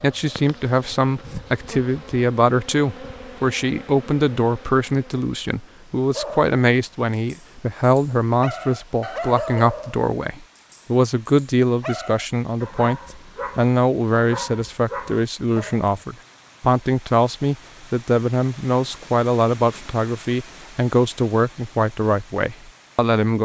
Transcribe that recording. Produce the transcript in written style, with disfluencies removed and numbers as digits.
Yet she seemed to have some activity about her too, for she opened the door personally to Lucian, who was quite amazed when he beheld her monstrous bulk blocking up the doorway. There was a good deal of discussion on the point, and no very satisfactory solution offered. Ponting tells me that Debenham knows quite a lot about photography and goes to work in quite the right way. I'll let him go.